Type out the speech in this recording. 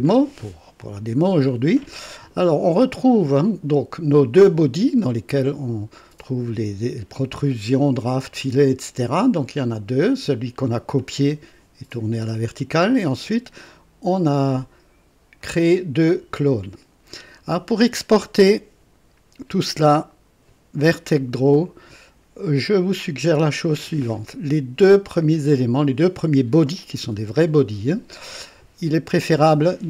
Pour la démo aujourd'hui. Alors on retrouve donc nos deux bodies dans lesquels on trouve les protrusions, draft, filets, etc. Donc il y en a deux, celui qu'on a copié et tourné à la verticale, et ensuite on a créé deux clones. Alors pour exporter tout cela vers TechDraw, je vous suggère la chose suivante. Les deux premiers éléments, les deux premiers bodies, qui sont des vrais bodies, il est préférable